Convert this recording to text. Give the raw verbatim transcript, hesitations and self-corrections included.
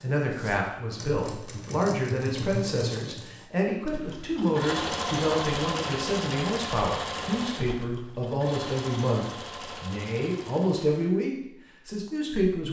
Another craft was built, larger than its predecessors, and equipped with two motors developing one hundred seventy horsepower. Newspaper of almost every month, nay, almost every week, since newspapers